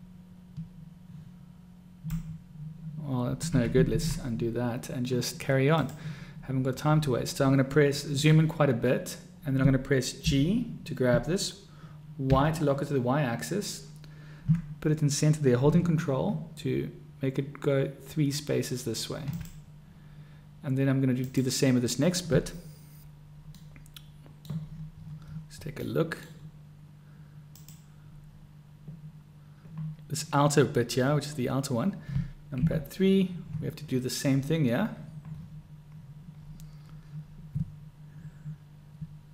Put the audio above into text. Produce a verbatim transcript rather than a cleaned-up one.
Well, that's no good. Let's undo that and just carry on. Haven't got time to waste. So I'm going to press zoom in quite a bit, and then I'm going to press G to grab this, Y to lock it to the Y axis, put it in center there, holding control to make it go three spaces this way. And then I'm going to do the same with this next bit. Let's take a look. This outer bit here, which is the outer one, numpad three, we have to do the same thing here.